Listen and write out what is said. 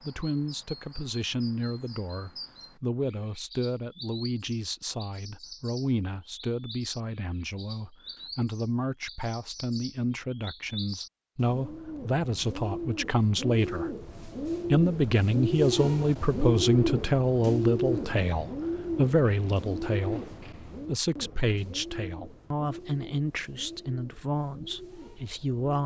The twins took a position near the door. The widow stood at Luigi's side, Rowena stood beside Angelo, and the march past and the introductions. No, that is a thought which comes later. In the beginning he is only proposing to tell a little tale, a very little tale, a 6-page tale. Of an interest in advance, if you are